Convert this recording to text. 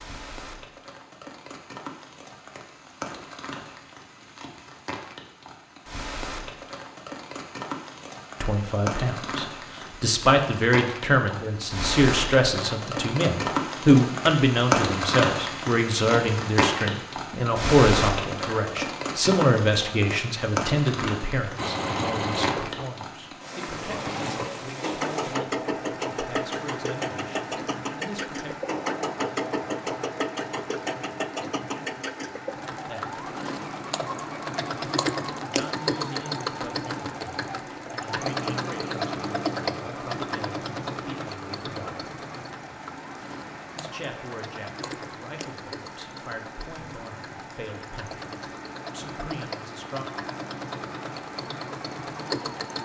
£25. Despite the very determined and sincere stresses of the two men, who, unbeknown to themselves, were exerting their strength in a horizontal direction. Similar investigations have attended the appearance of all these performers. Chapter where a jacket rifle bullets fired point blank failed to penetrate. Supreme as a struggle.